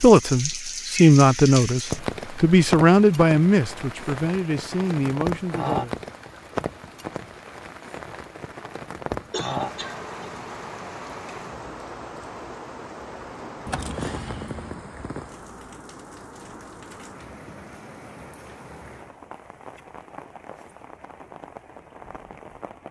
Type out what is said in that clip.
Phillotson seemed not to notice, to be surrounded by a mist which prevented his seeing the emotions of others.